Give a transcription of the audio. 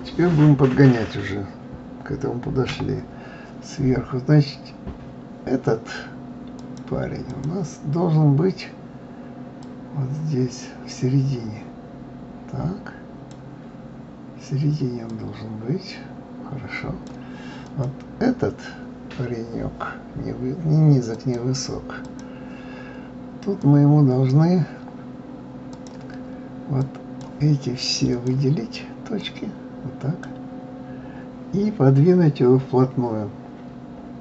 Теперь будем подгонять уже. К этому подошли. Сверху, значит, этот парень у нас должен быть вот здесь, в середине. Так. В середине он должен быть. Хорошо. Вот этот паренек, низок, невысок. Тут мы ему должны вот эти все выделить точки. Вот так. И подвинуть его вплотную.